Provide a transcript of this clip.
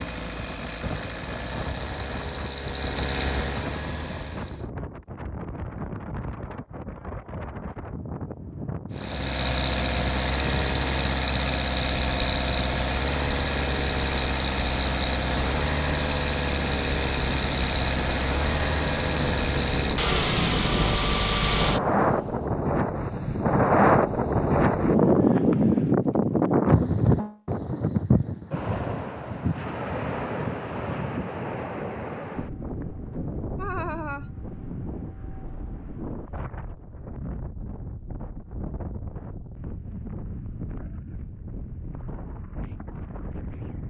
(no speech)